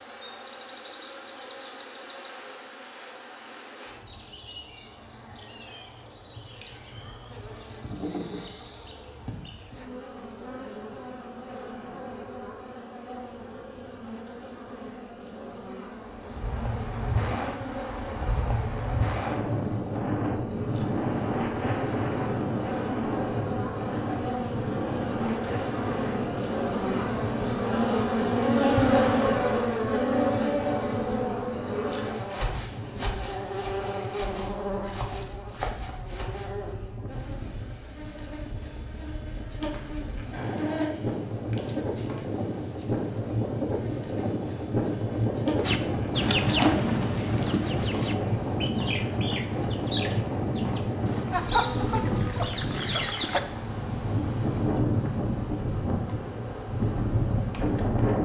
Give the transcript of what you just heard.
(no speech)